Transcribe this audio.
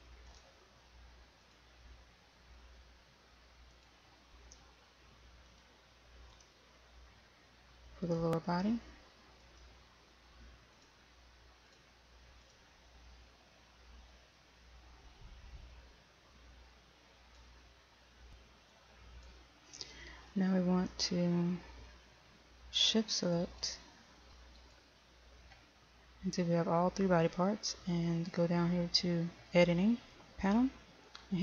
For the lower body. Now we want to shift select until we have all 3 body parts and go down here to editing panel.